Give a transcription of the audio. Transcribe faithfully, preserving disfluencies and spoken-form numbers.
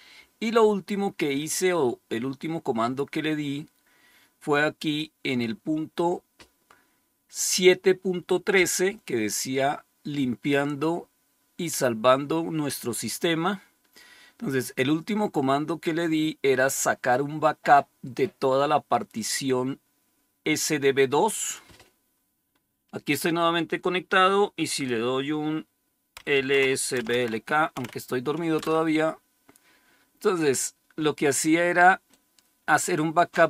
Y lo último que hice, o el último comando que le di, fue aquí en el punto siete punto trece que decía limpiando y salvando nuestro sistema. Entonces el último comando que le di era sacar un backup de toda la partición S D B dos. Aquí estoy nuevamente conectado y si le doy un L S B L K, aunque estoy dormido todavía, entonces lo que hacía era hacer un backup